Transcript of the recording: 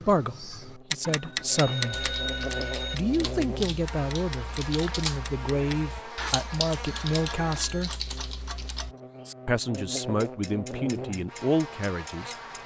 "Cargo," he said suddenly. "Do you think you'll get that order for the opening of the grave at Market Milcaster?" Passengers smoked with impunity in all carriages,